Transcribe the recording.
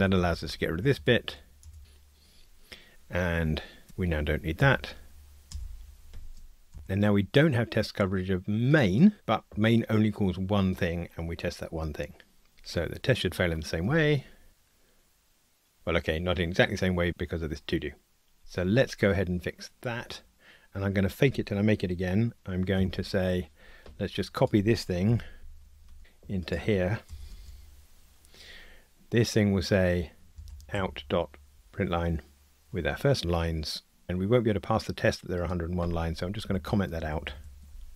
That allows us to get rid of this bit, and we now don't need that. And now we don't have test coverage of main, but main only calls one thing and we test that one thing. So the test should fail in the same way. Well, okay, not in exactly the same way because of this to do. So let's go ahead and fix that. And I'm going to fake it till I make it again. I'm going to say, let's just copy this thing into here. This thing will say out.println with our first lines. And we won't be able to pass the test that there are 101 lines, so I'm just going to comment that out.